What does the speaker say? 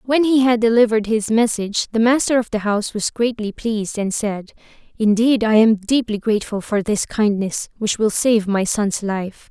When he had delivered his message, the master of the house was greatly pleased and said, "Indeed, I am deeply grateful for this kindness, which will save my son's life."